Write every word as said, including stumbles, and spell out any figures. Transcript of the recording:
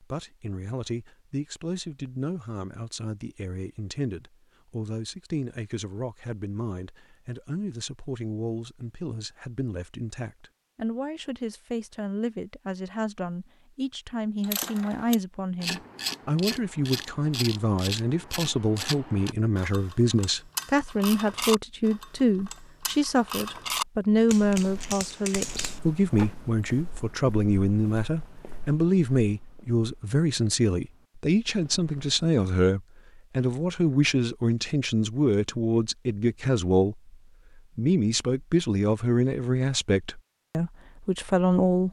But, in reality, the explosive did no harm outside the area intended, although sixteen acres of rock had been mined, and only the supporting walls and pillars had been left intact. And why should his face turn livid, as it has done, each time he has seen my eyes upon him? I wonder if you would kindly advise, and if possible help me in a matter of business. Catherine had fortitude too. She suffered, but no murmur passed her lips. Forgive me, won't you, for troubling you in the matter, and believe me, yours very sincerely. They each had something to say of her, and of what her wishes or intentions were towards Edgar Caswall. Mimi spoke bitterly of her in every aspect, which fell on all.